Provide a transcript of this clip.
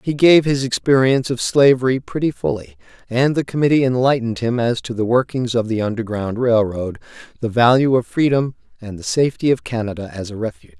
He gave his experience of slavery pretty fully, and the committee enlightened him as to the workings of the Underground Railroad, the value of freedom, and the safety of Canada as a refuge.